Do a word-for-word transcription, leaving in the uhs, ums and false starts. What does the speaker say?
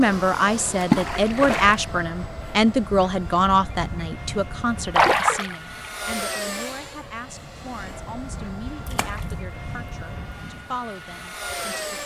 Remember, I said that Edward Ashburnham and the girl had gone off that night to a concert at the casino, and that Lenora had asked Florence almost immediately after their departure to follow them into the